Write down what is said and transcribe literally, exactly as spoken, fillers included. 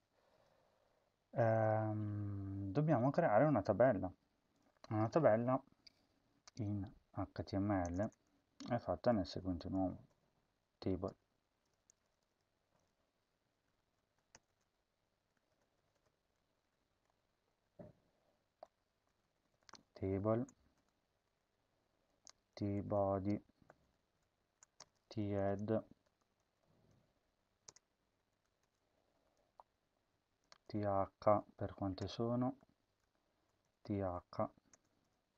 Ehm, dobbiamo creare una tabella. Una tabella in H T M L è fatta nel seguente modo: table table tbody thead th per quante sono, th